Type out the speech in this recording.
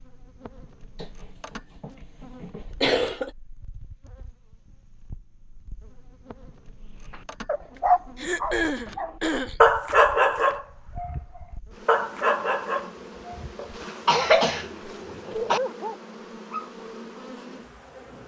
(no speech)